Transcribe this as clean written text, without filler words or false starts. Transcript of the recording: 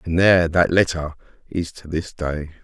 And there that letter is to this day.